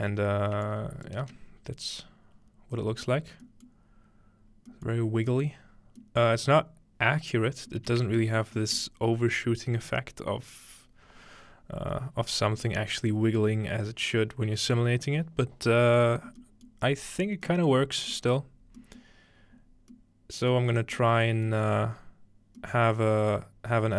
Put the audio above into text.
And yeah, that's what it looks like. Very wiggly. It's not accurate. It doesn't really have this overshooting effect of something actually wiggling as it should when you're simulating it, but I think it kind of works still. So I'm gonna try and have an